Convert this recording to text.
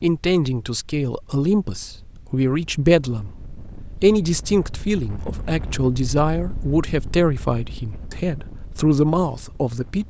Intending to scale Olympus, we reach Bedlam. Any distinct feeling of actual desire would have terrified him head through the mouth of the pit